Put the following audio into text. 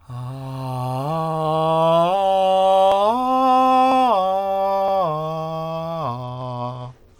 (no speech)